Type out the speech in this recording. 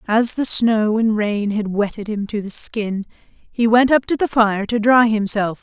As the snow and rain had wetted him to the skin, he went up to the fire to dry himself.